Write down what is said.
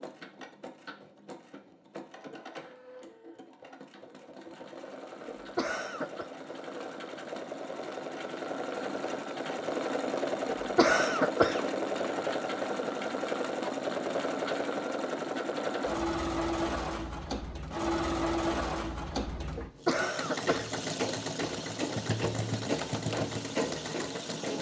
(no speech)